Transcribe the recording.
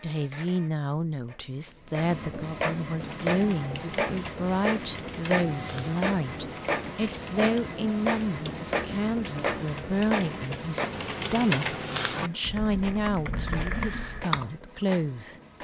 Davy now noticed that the Goblin was glowing with a bright rosy light, as though a number of candles were burning in his stomach and shining out through his scarlet clothes.